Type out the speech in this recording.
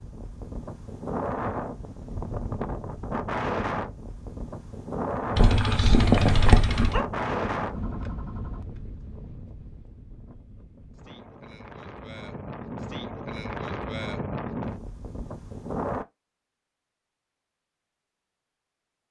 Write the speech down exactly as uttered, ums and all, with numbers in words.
(no speech)